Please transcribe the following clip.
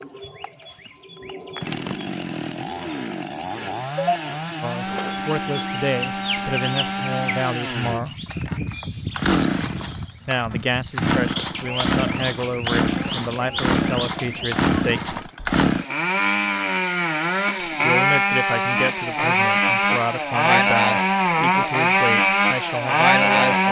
Worthless today, but of inestimable value tomorrow. Now, the gas is precious. We must not haggle over it, and the life of a fellow creature is at stake. You'll admit that if I can get to the President and throw out a corner die equal to his weight, I shall have